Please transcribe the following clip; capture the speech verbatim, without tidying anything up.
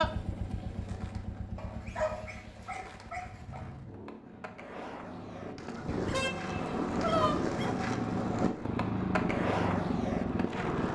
(no speech)